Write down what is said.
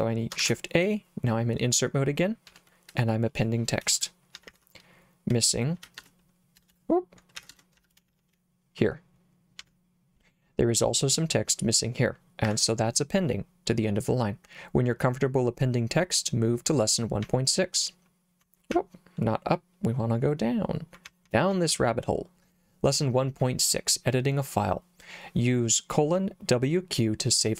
So I need Shift-A. Now I'm in insert mode again, and I'm appending text. Missing. Whoop. Here. There is also some text missing here, and so that's appending to the end of the line. When you're comfortable appending text, move to lesson 1.6. Nope, not up. We want to go down. Down this rabbit hole. Lesson 1.6, editing a file. Use :WQ to save